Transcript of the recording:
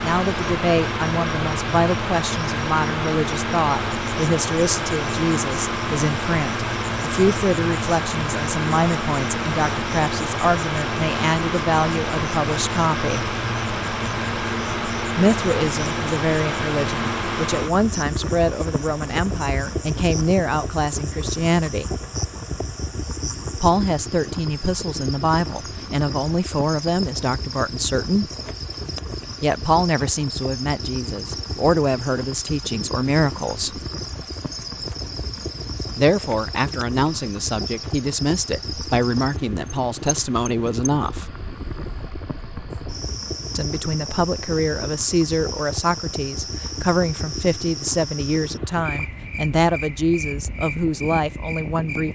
Now that the debate on one of the most vital questions of modern religious thought, the historicity of Jesus, is in print, a few further reflections on some minor points in Dr. Crapsey's argument may add to the value of the published copy. Mithraism is a variant religion, which at one time spread over the Roman Empire and came near outclassing Christianity. Paul has 13 epistles in the Bible, and of only 4 of them is Dr. Barton certain? Yet Paul never seems to have met Jesus, or to have heard of his teachings or miracles. Therefore, after announcing the subject, he dismissed it by remarking that Paul's testimony was enough. Between the public career of a Caesar or a Socrates, covering from 50 to 70 years of time, and that of a Jesus, of whose life only one brief